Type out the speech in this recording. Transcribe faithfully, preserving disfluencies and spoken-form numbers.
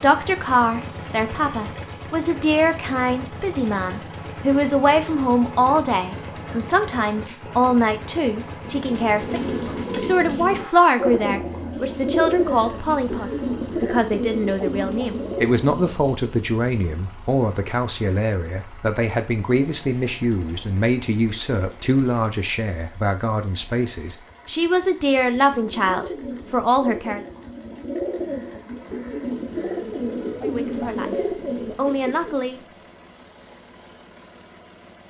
Doctor Carr, their papa, was a dear, kind, busy man who was away from home all day and sometimes all night too, taking care of sick people. A sort of white flower grew there, which the children called polypus because they didn't know the real name. It was not the fault of the geranium or of the calceolaria that they had been grievously misused and made to usurp too large a share of our garden spaces. She was a dear, loving child for all her care. Every week of her life. Only unluckily,